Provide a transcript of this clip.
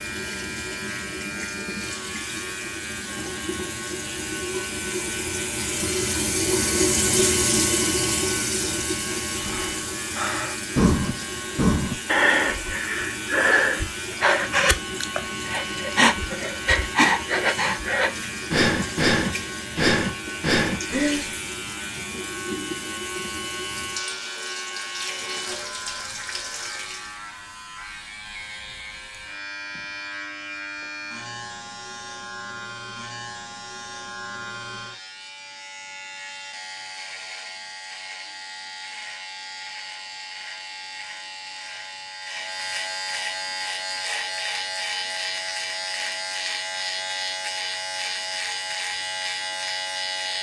(no speech)